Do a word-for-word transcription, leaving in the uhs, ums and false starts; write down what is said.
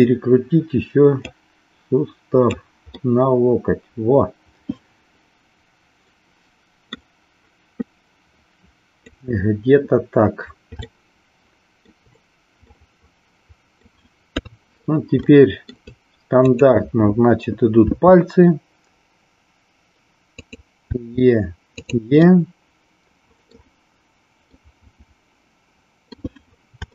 Перекрутить еще сустав на локоть. Вот. Где-то так. Ну, теперь стандартно, значит, идут пальцы. Е, Е.